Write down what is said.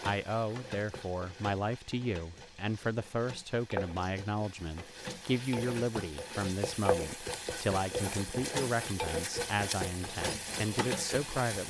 I owe, therefore, my life to you, and for the first token of my acknowledgment, give you your liberty from this moment, till I can complete your recompense as I intend, and did it so privately